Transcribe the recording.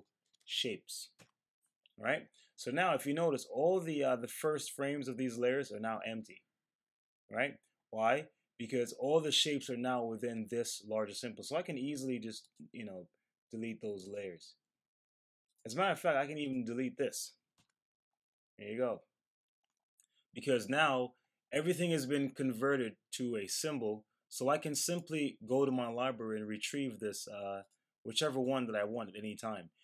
shapes. All right. So now if you notice, all the first frames of these layers are now empty. Right? Why? Because all the shapes are now within this larger simple. So I can easily just, you know, delete those layers. As a matter of fact, I can even delete this. There you go. Because now everything has been converted to a symbol. So I can simply go to my library and retrieve this, whichever one that I want at any time.